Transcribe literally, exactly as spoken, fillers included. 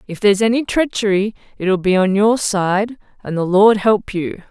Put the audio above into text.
If there's any treachery, it'll be on your side, and the Lord help you.